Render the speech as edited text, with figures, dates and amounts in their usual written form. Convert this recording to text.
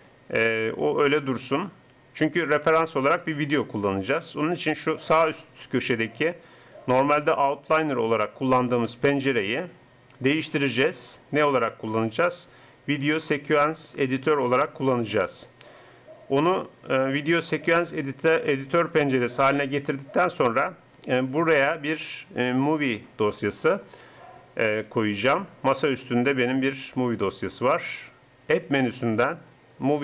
O öyle dursun. Çünkü referans olarak bir video kullanacağız. Onun için şu sağ üst köşedeki normalde outliner olarak kullandığımız pencereyi değiştireceğiz. Ne olarak kullanacağız? Video Sequence Editor olarak kullanacağız. Onu Video Sequence Editor penceresi haline getirdikten sonra buraya bir movie dosyası koyacağım. Masa üstünde benim bir movie dosyası var. Add menüsünden